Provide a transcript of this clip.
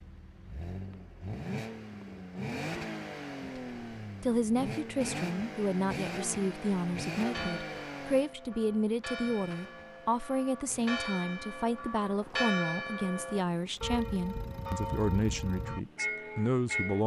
till his nephew Tristram, who had not yet received the honors of knighthood, craved to be admitted to the order, offering at the same time to fight the Battle of Cornwall against the Irish champion. Of the ordination retreats, and those who belong